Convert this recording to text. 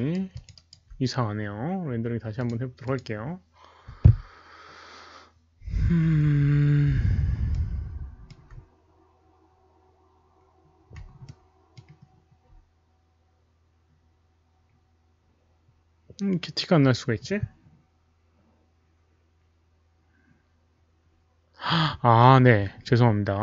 이상하네요. 렌더링 다시 한번 해보도록 할게요. 이렇게 티가 안 날 수가 있지? 네. 죄송합니다.